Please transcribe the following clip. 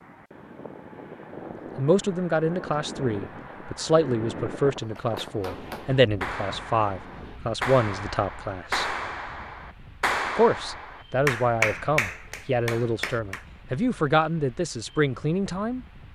And most of them got into Class 3, but Slightly was put first into Class 4, and then into Class 5. Class 1 is the top class. Of course, that is why I have come, he added a little sternly. Have you forgotten that this is spring cleaning time?